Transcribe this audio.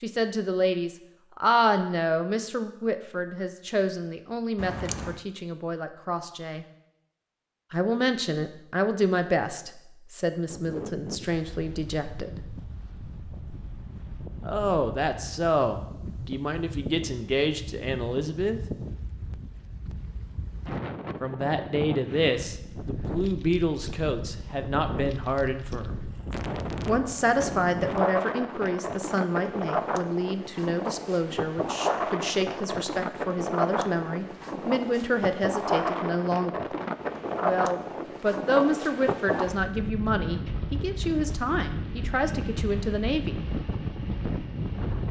She said to the ladies, "Ah, no, Mr. Whitford has chosen the only method for teaching a boy like Crossjay." "I will mention it. I will do my best," said Miss Middleton, strangely dejected. "Oh, that's so. Do you mind if he gets engaged to Aunt Elizabeth?" From that day to this, the Blue Beetle's coats have not been hard and firm. Once satisfied that whatever inquiries the son might make would lead to no disclosure which could shake his respect for his mother's memory, Midwinter had hesitated no longer. "Well, but though Mr. Whitford does not give you money, he gives you his time. He tries to get you into the Navy."